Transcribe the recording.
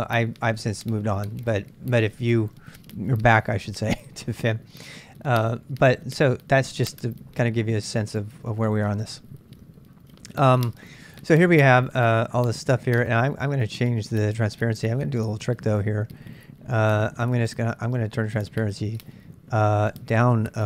I've since moved on, but if you're back, I should say, to FIM. But so that's just to kind of give you a sense of where we are on this. So here we have all this stuff here, and I'm going to change the transparency. I'm going to do a little trick though here. I'm going to turn transparency down